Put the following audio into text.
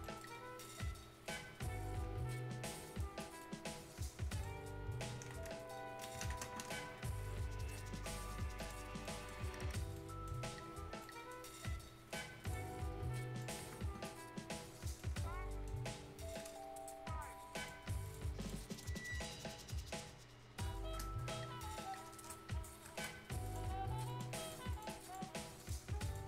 (no speech)